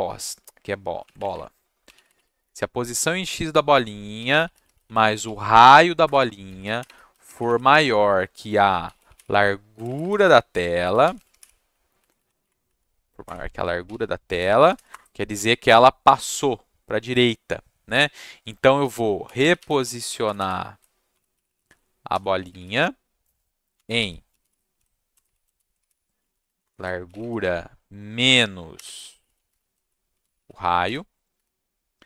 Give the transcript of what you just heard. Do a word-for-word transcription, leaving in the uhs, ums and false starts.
pós, que é bo bola. Se a posição em X da bolinha mais o raio da bolinha for maior que a largura da tela, for maior que a largura da tela, quer dizer que ela passou para a direita, né? Então eu vou reposicionar a bolinha em largura menos o raio.